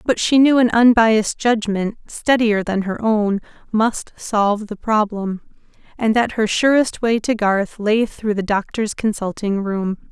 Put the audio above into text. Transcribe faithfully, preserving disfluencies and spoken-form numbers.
but she knew an unbiased judgment, steadier than her own, must solve the problem, and that her surest way to Garth lay through the doctor's consulting room.